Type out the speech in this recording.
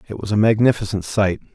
It was a magnificent sight.